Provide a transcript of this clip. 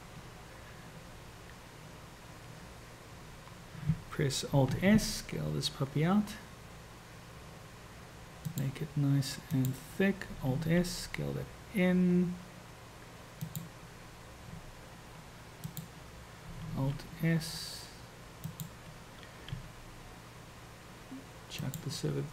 Press Alt-S, scale this puppy out. Make it nice and thick. Alt-S, scale that in. Alt-S. Chuck the server